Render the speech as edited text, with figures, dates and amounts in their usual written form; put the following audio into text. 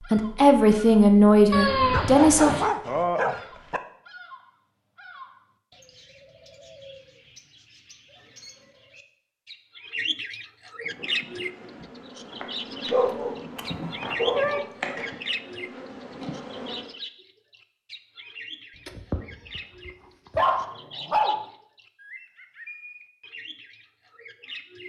and everything annoyed her. Denisov...